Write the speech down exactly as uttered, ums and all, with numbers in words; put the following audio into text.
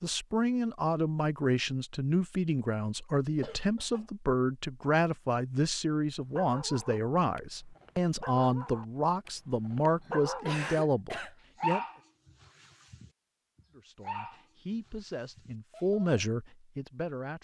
The spring and autumn migrations to new feeding grounds are the attempts of the bird to gratify this series of wants as they arise. Hands on the rocks, the mark was indelible. Yet, storm, he possessed in full measure its better attributes.